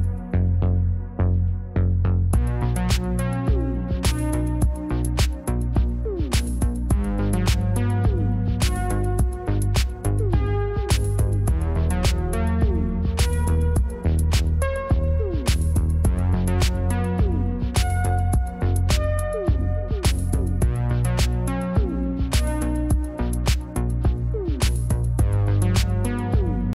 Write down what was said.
(no speech)